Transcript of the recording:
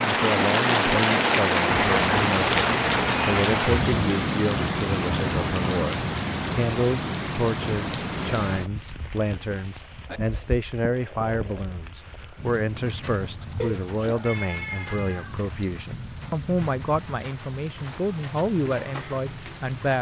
mesela ben kazandım yine a little Portuguese gidiyormuştur English'e zaten var. Candles, torches, chimes, lanterns, and stationary fire balloons were interspersed through the royal domain in brilliant profusion. From whom I got my information told me how you were employed and where